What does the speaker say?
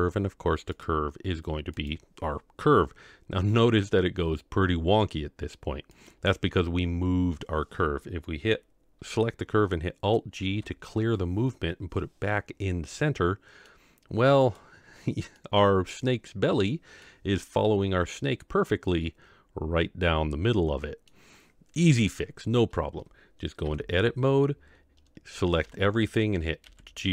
and of course the curve is going to be our curve. Now notice that it goes pretty wonky at this point. That's because we moved our curve. If we select the curve and hit Alt-G to clear the movement and put it back in the center, well, our snake's belly is following our snake perfectly right down the middle of it. Easy fix, no problem. Just go into edit mode, select everything and hit